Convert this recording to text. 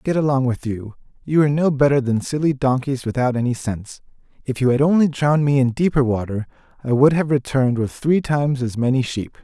Get along with you. You are no better than silly donkeys without any sense. If you had only drowned me in deeper water, I would have returned with 3 times as many sheep."